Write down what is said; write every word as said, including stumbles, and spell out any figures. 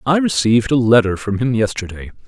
I received a letter from him yesterday.